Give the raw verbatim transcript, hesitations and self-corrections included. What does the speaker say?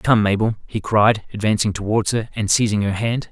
"Come, Mabel," he cried, advancing towards her and seizing her hand.